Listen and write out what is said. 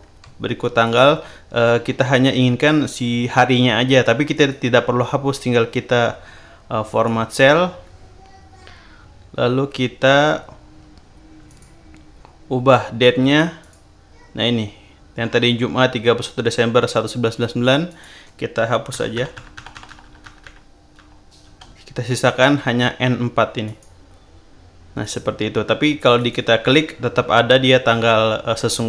Berikut tanggal, kita hanya inginkan si harinya aja, tapi kita tidak perlu hapus, tinggal kita format cell, lalu kita ubah date-nya. Nah ini, yang tadi Jumat 31 Desember 1199, kita hapus saja. Kita sisakan hanya N4 ini. Nah seperti itu, tapi kalau kita klik tetap ada dia tanggal sesungguhnya.